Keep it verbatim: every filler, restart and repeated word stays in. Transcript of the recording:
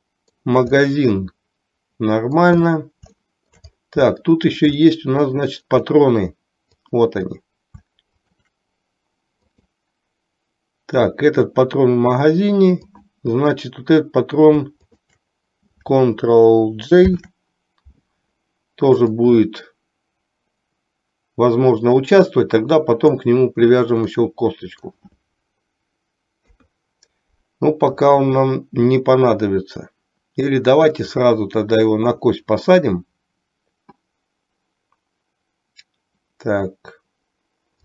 Магазин. Нормально. Так, тут еще есть у нас, значит, патроны. Вот они. Так, этот патрон в магазине. Значит, вот этот патрон контрол джей тоже будет, возможно, участвовать. Тогда потом к нему привяжем еще косточку. Ну, пока он нам не понадобится. Или давайте сразу тогда его на кость посадим. Так.